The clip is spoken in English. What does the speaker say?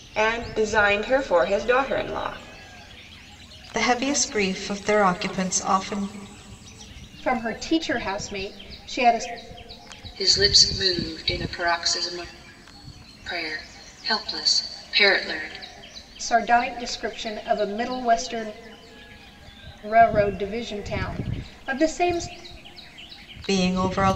and designed her for his daughter-in-law. The heaviest grief of their occupants often... From her teacher housemate, she had a... His lips moved in a paroxysm of prayer, helpless, parrot-learned. Sardonic description of a Middle Western Railroad division town of the same... Being over